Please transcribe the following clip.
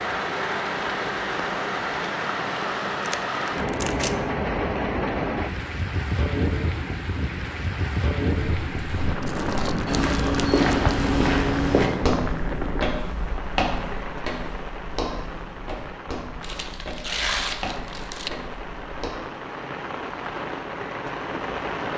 (no speech)